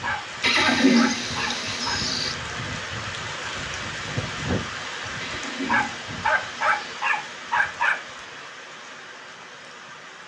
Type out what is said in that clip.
(no speech)